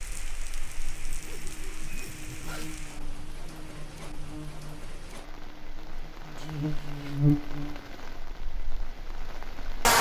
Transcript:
(no speech)